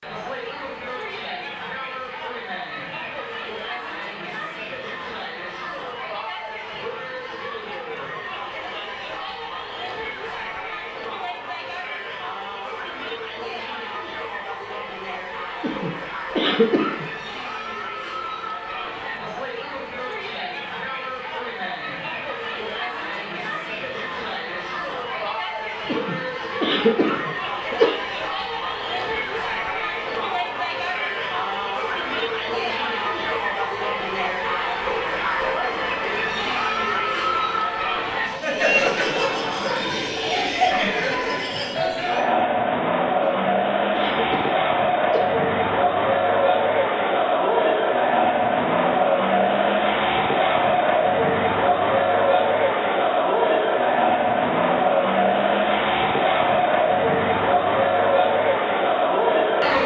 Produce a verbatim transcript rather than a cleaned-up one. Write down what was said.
Wait, wait, wait, boogeyman. No, no, boogeyman. Wait, wait, wait, boogeyman. No, no, boogeyman.